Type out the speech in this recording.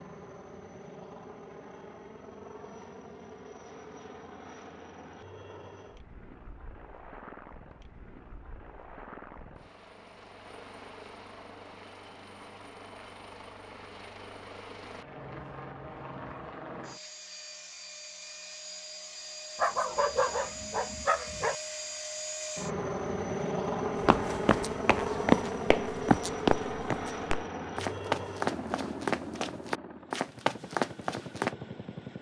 (no speech)